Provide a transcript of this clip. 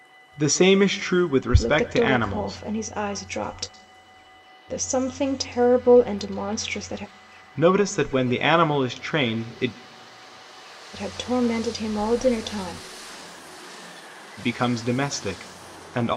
The same is true with respect to animals. And his eyes dropped. There's something terrible and monstrous that Notice that when the animal is trained, it had tormented him all dinner time. Becomes domestic, and